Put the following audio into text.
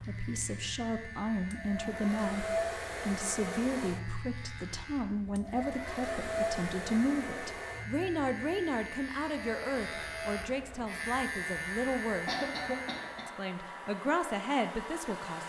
A piece of sharp iron entered the mouth and severely pricked the tongue whenever the culprit attempted to move it. Reynard, Reynard, come out of your earth, or Drakestail's life is of little worth, exclaimed. A grouse ahead, but this will cost